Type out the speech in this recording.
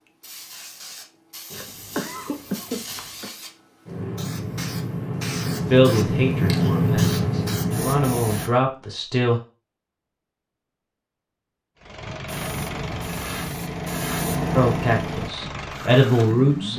Filled with hatred for repentance, Geronimo dropped the still. Cactus, edible roots,